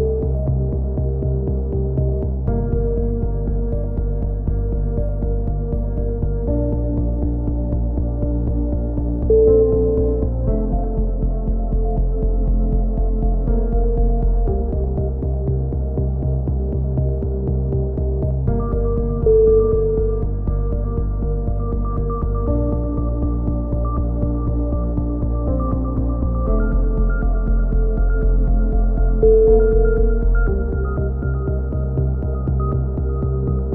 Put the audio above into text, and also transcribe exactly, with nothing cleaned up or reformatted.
(no speech)